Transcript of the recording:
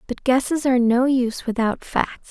But guesses are no use without facts.